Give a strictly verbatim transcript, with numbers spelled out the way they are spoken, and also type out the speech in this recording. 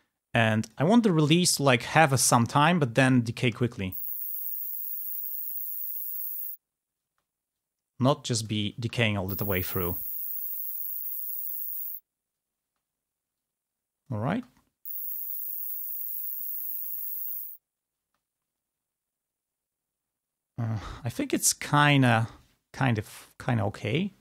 And I want the release to like have a some time, but then decay quickly. Not just be decaying all the way through. All right. Uh, I think it's kind of, kind of, kind of okay.